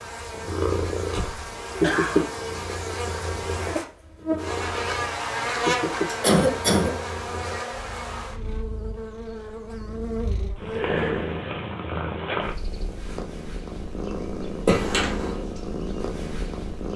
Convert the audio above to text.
(no speech)